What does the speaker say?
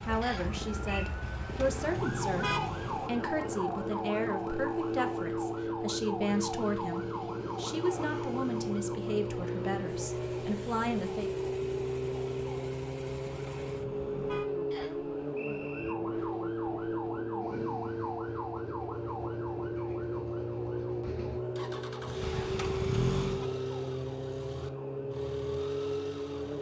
However, she said, "Your servant, sir," and curtsied with an air of perfect deference as she advanced toward him. She was not the woman to misbehave toward her betters and fly in the face.